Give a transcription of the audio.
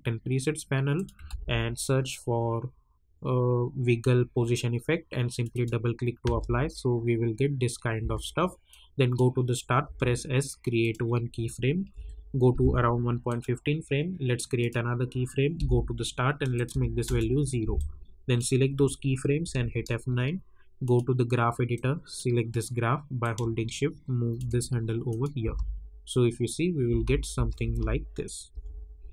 in presets panel and search for wiggle position effect and simply double click to apply. So we will get this kind of stuff. Then go to the start, press S, create one keyframe, go to around 1.15 frame. Let's create another keyframe, go to the start and let's make this value 0. Then select those keyframes and hit F9. Go to the graph editor, select this graph, by holding shift move this handle over here. So if you see, we will get something like this.